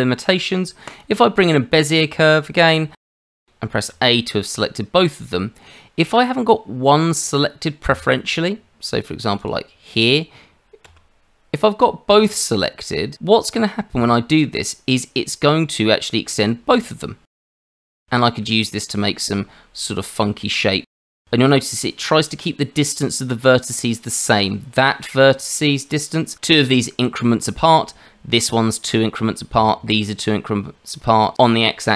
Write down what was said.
limitations. If I bring in a Bezier curve again and press A to have selected both of them, if I haven't got one selected preferentially, so for example like here, if I've got both selected, what's going to happen when I do this is it's going to actually extend both of them. And I could use this to make some sort of funky shape. And you'll notice it tries to keep the distance of the vertices the same. That vertices distance, 2 of these increments apart. This one's 2 increments apart. These are 2 increments apart on the x-axis.